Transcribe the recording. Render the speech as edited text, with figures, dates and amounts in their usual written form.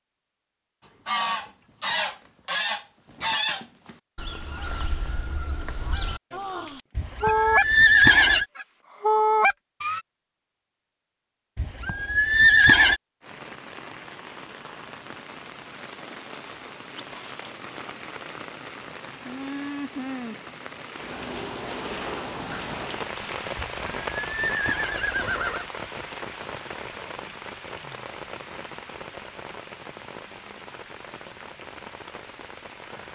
Mhm.